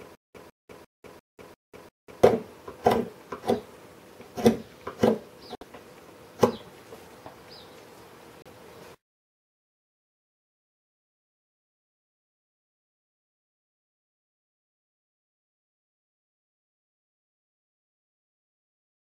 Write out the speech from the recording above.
(no speech)